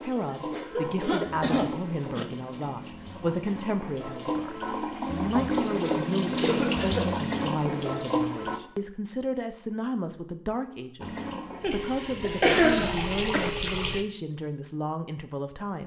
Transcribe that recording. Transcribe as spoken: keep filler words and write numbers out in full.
Herod, the gifted abbess of Hohenberg in Alsace, was a contemporary of Hildegard. Like her was Hildegard, open and wide-ranging knowledge. She is considered as synonymous with the Dark Ages because of the decline of learning and civilization during this long interval of time.